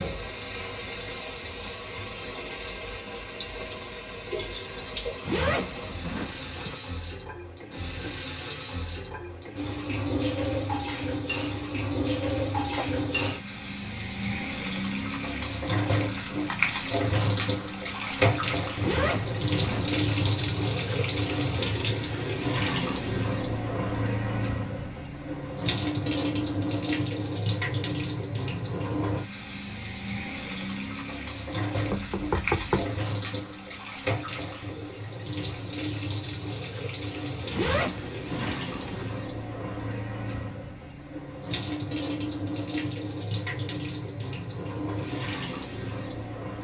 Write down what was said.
(no speech)